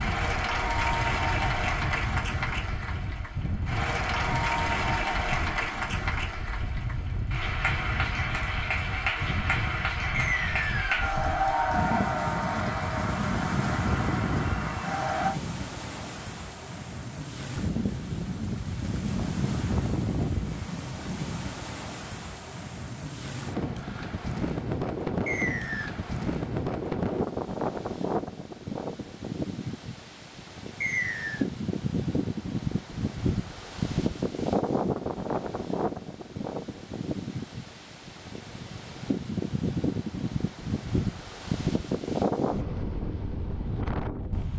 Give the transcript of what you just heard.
(no speech)